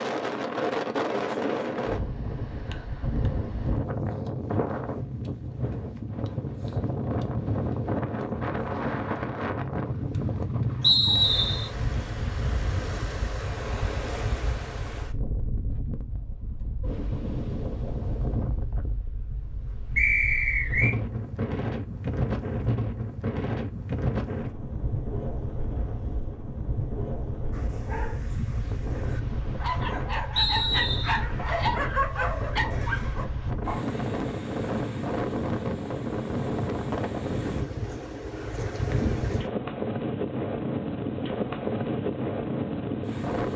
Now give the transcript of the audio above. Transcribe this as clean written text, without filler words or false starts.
(no speech)